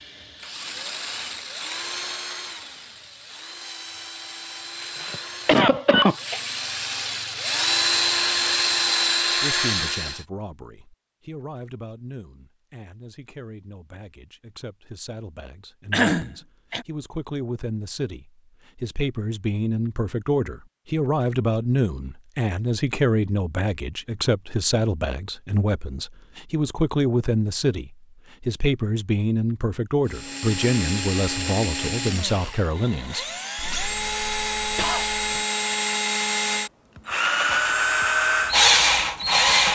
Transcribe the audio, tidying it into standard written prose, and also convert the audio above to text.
Risking the chance of robbery, he arrived about noon, and as he carried no baggage except his saddlebags and weapons, he was quickly within the city, his papers being in perfect order. He arrived about noon, and as he carried no baggage except his saddlebags and weapons, he was quickly within the city, his papers being in perfect order. Virginians were less volatile than the South Carolinians.